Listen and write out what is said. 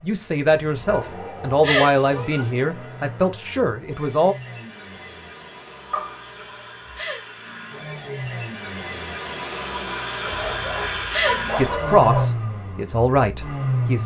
You say that yourself, and all the while I've been here, I've felt sure it was all... It's Cross. It's all right. He's